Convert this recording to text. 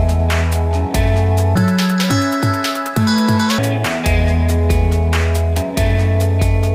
(no speech)